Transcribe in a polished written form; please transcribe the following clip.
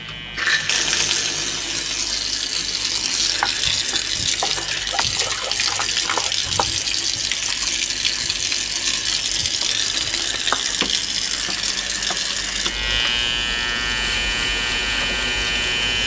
(no speech)